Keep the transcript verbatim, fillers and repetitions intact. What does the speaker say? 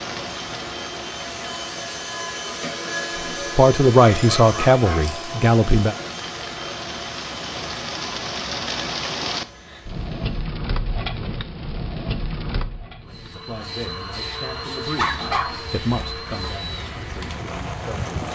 Far to the right he saw cavalry galloping back. Flag there might stand in the breeze. It must come down.